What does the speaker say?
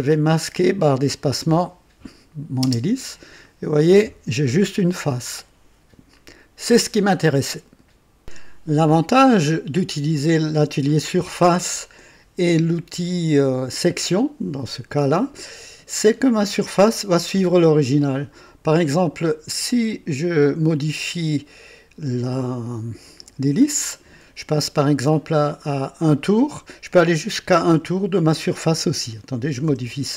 Je vais masquer barre d'espacement mon hélice. Et vous voyez, j'ai juste une face. C'est ce qui m'intéressait. L'avantage d'utiliser l'atelier surface et l'outil section, dans ce cas-là, c'est que ma surface va suivre l'original. Par exemple, si je modifie l'hélice, je passe par exemple à un tour, je peux aller jusqu'à un tour de ma surface aussi. Attendez, je modifie ça.